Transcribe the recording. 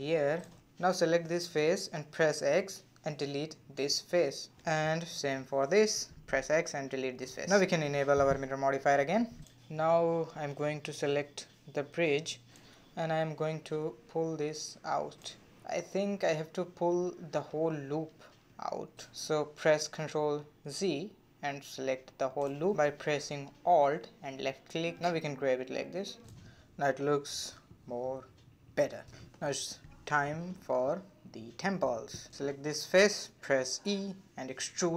here. Now select this face and press X and delete this face, and same for this, press X and delete this face. Now we can enable our mirror modifier again. Now I'm going to select the bridge and I'm going to pull this out. I think I have to pull the whole loop out, so press Ctrl Z and select the whole loop by pressing Alt and left click. Now we can grab it like this. Now it looks more better. Now it's time for the temples. Select this face, press E and extrude